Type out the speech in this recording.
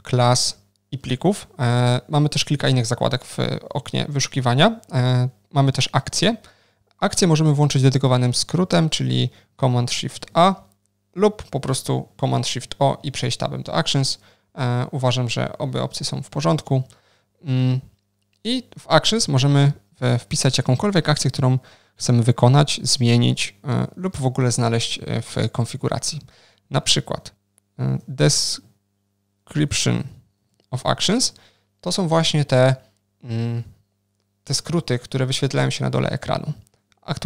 klas i plików. Mamy też kilka innych zakładek w oknie wyszukiwania. Mamy też akcje. Akcje możemy włączyć dedykowanym skrótem, czyli Command-Shift-A lub po prostu Command-Shift-O i przejść tabem do Actions. Uważam, że obie opcje są w porządku. I w Actions możemy wpisać jakąkolwiek akcję, którą chcemy wykonać, zmienić lub w ogóle znaleźć w konfiguracji. Na przykład Description of Actions to są właśnie te skróty, które wyświetlają się na dole ekranu.